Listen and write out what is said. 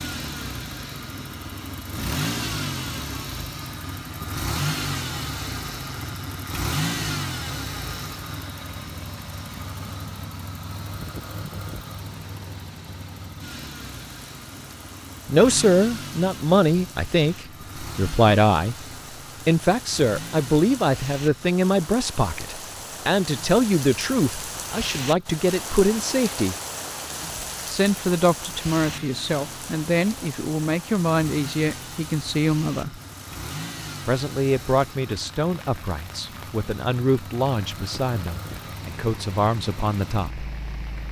No, sir, not money, I think, replied I. In fact, sir, I believe I have the thing in my breast pocket. And to tell you the truth, I should like to get it put in safety. Send for the doctor tomorrow for yourself, and then, if it will make your mind easier, he can see your mother. Presently it brought me to stone uprights, with an unroofed lodge beside them, and coats of arms upon the top.